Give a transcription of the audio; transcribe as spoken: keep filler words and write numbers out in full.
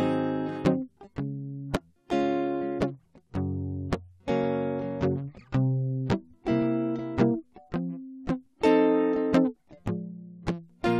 (no speech)